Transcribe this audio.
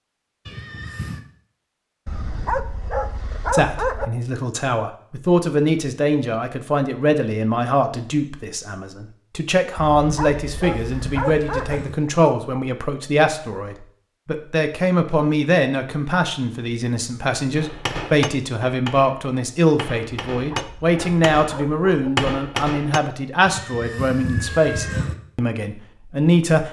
Sat in his little tower, with thought of Anita's danger, I could find it readily in my heart to dupe this Amazon, to check Han's latest figures and to be ready to take the controls when we approach the asteroid. But there came upon me then a compassion for these innocent passengers, fated to have embarked on this ill-fated voyage, waiting now to be marooned on an uninhabited asteroid roaming in space. Again, Anita,